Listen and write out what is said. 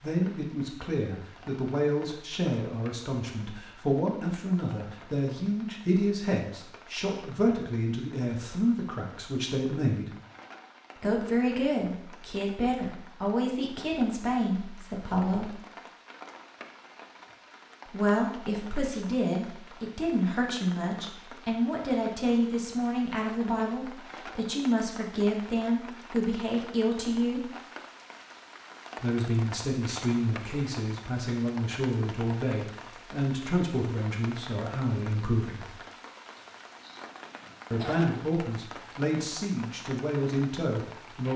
Then it was clear that the whales shared our astonishment, for one after another their huge, hideous heads shot vertically into the air through the cracks which they had made. Goat very good, kid better. Always eat kid in Spain, said Paulo. Well, if Pussy did, it didn't hurt you much. And what did I tell you this morning out of the Bible? That you must forgive them who behave ill to you? There has been a steady stream of cases passing along the shore route all day, and transport arrangements are hourly improving. A band of hawkers laid siege to whales in tow,